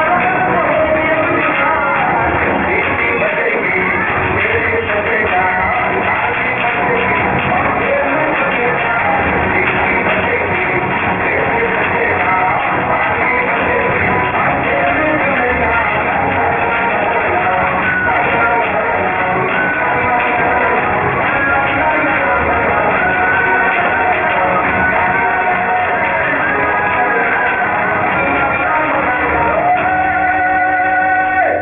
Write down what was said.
(no speech)